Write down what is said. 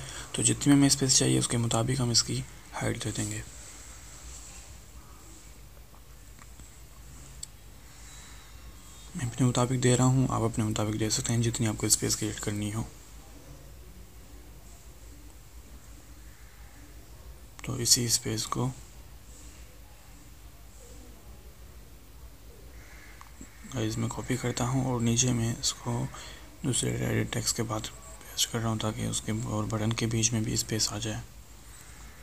तो जितनी हमें स्पेस चाहिए उसके मुताबिक हम इसकी हाइट दे देंगे। मैं अपने मुताबिक दे रहा हूँ, आप अपने मुताबिक दे सकते हैं जितनी आपको स्पेस क्रिएट करनी हो। तो इसी स्पेस को गाइस मैं कॉपी करता हूँ और नीचे में इसको दूसरे एडिट टेक्स्ट के बाद पेस्ट कर रहा हूँ ताकि उसके और बटन के बीच में भी स्पेस आ जाए।